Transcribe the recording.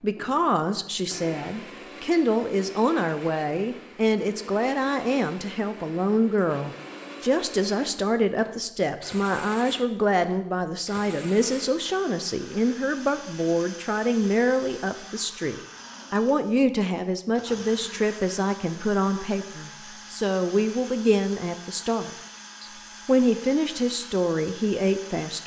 "Because," she said, "Kendall is on our way, and it's glad I am to help a lone girl." Just as I started up the steps my eyes were gladdened by the sight of Mrs. O'Shaughnessy in her buckboard trotting merrily up the street. "I want you to have as much of this trip as I can put on paper, so we will begin at the start." When he finished his story he ate faster.